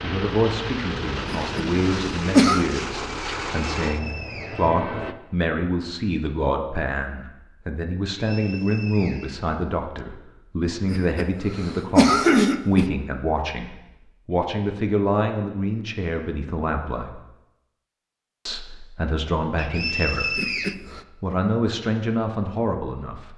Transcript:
With a voice speaking to him across the wheels of many years, and saying, "Clark, Mary will see the god Pan." And then he was standing in the grim room beside the doctor, listening to the heavy ticking of the clock, waiting and watching the figure lying on the green chair beneath the lamplight, and has drawn back in terror. What I know is strange enough and horrible enough.